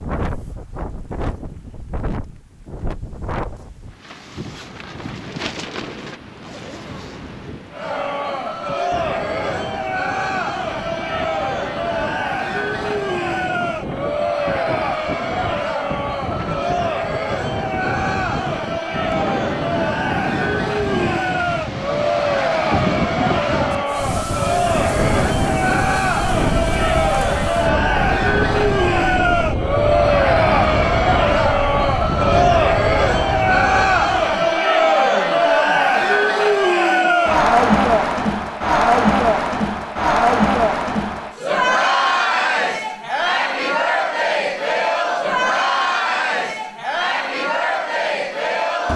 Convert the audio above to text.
(no speech)